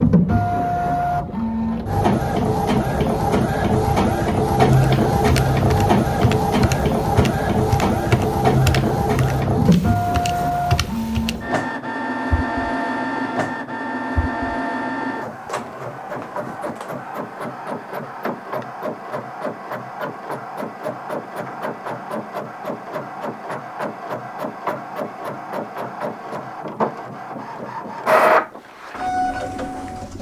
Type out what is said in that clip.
(no speech)